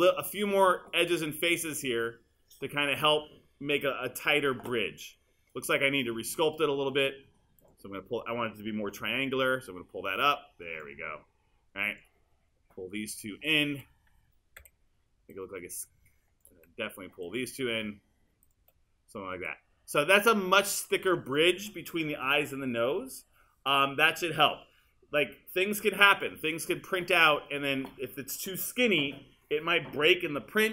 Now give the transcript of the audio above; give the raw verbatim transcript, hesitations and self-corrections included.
a few more edges and faces here to kind of help make a, a tighter bridge. Looks like I need to resculpt it a little bit. So I'm going to pull, I want it to be more triangular, so I'm going to pull that up. There we go. All right. Pull these two in. Make it look like it's, definitely pull these two in. Something like that. So that's a much thicker bridge between the eyes and the nose. Um, that should help. Like, things can happen. Things can print out, and then if it's too skinny, it might break in the print.